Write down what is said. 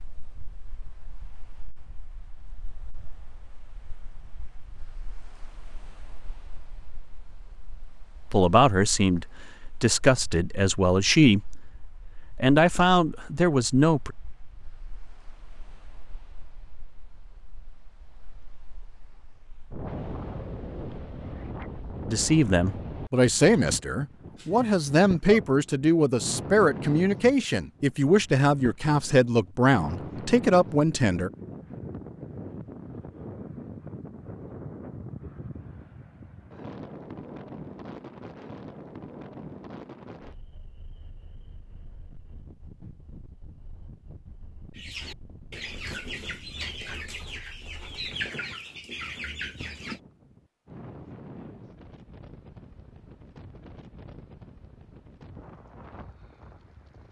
People about her seemed disgusted as well as she, and I found there was no deceive them. But I say, mister, what has them papers to do with a spirit communication? If you wish to have your calf's head look brown, take it up when tender.